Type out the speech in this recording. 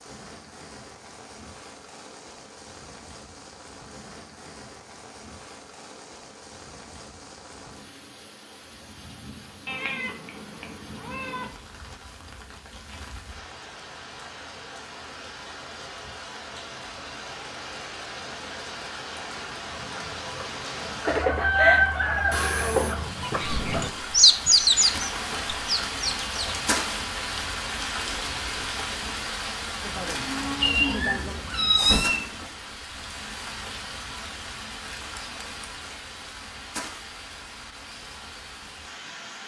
(no speech)